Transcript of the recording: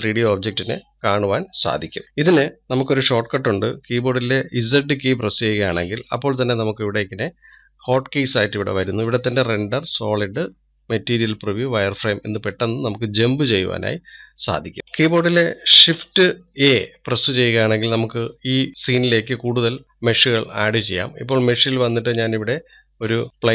3D ഒബ്ജക്റ്റിനെ കാണുവാൻ സാധിക്കും. ഇതിന് നമുക്കൊരു ഷോർട്ട് കട്ട് ഉണ്ട്. കീബോർഡിലെ Z കീ പ്രസ് ചെയ്യുകയാണെങ്കിൽ അപ്പോൾ തന്നെ നമുക്ക് ഇവിടെ ഇങ്ങനെ ഹോട്ട് കീസ് ആയിട്ട് ഇവിടെ വരുന്നു. ഇവിടെ തന്നെ render, solid, material preview, wire frame എന്ന് പെട്ടെന്ന് നമുക്ക് ജമ്പ് ചെയ്യുവാനായി സാധിക്കും. കീബോർഡിലെ ഷിഫ്റ്റ് A പ്രസ് ചെയ്യുകയാണെങ്കിൽ നമുക്ക് ഈ സീനിലേക്ക് കൂടുതൽ മെഷുകൾ ആഡ് ചെയ്യാം. ഇപ്പോൾ മെഷിൽ വന്നിട്ട് ഞാനിവിടെ ഒരു